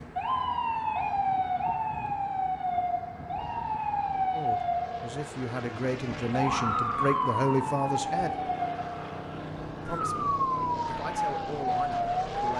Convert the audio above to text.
As if you had a great inclination to break the Holy Father's head. Promise me, if I tell all I know,